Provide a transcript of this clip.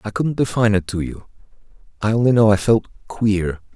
I couldn't define it to you. I only know I felt queer.